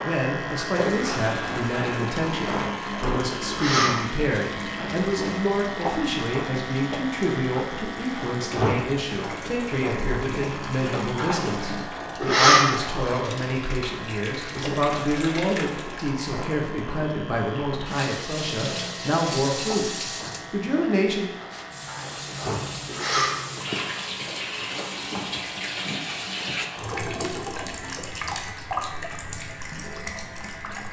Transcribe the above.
When, despite the mishap demanding attention, it was speedily repaired, and was ignored officially as being too trivial to influence the main issue, Taptree appeared within measurable distance. The arduous toil of many patient years was about to be rewarded. Seeds so carefully planted by the Most High of Prussia now bore fruit. The germination